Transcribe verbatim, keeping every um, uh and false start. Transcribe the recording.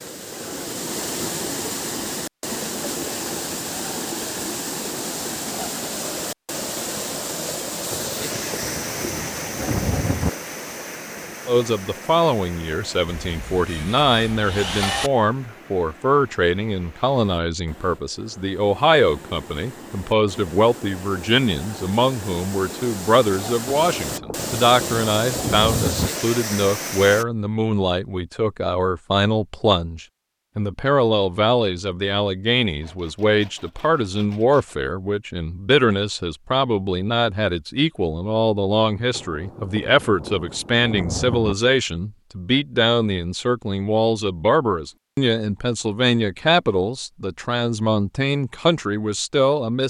Of the following year, seventeen forty-nine, there had been formed, for fur trading and colonizing purposes, the Ohio Company, composed of wealthy Virginians, among whom were two brothers of Washington. The doctor and I found a secluded nook where, in the moonlight, we took our final plunge. In the parallel valleys of the Alleghanies was waged a partisan warfare which, in bitterness, has probably not had its equal in all the long history of the efforts of expanding civilization to beat down the encircling walls of barbarism. In Pennsylvania capitals, the transmontane country was still a